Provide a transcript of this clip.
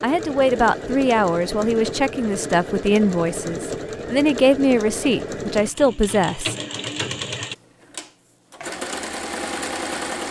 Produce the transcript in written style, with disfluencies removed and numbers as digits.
I had to wait about 3 hours while he was checking the stuff with the invoices, and then he gave me a receipt, which I still possess.